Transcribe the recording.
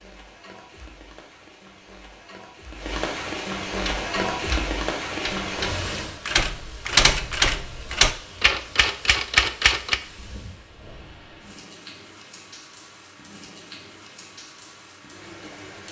(no speech)